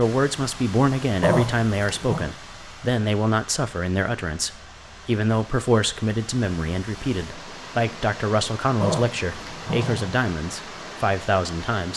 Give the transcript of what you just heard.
The words must be born again every time they are spoken. Then they will not suffer in their utterance, even though perforce committed to memory and repeated, like Dr. Russell Conwell's lecture, Acres of Diamonds, 5,000 times.